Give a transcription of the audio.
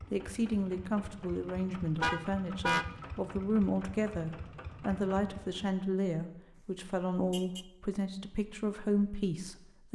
the exceedingly comfortable arrangement of the furniture of the room altogether, and the light of the chandelier, which fell on all, presented a picture of home peace